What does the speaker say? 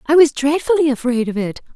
I was dreadfully afraid of it.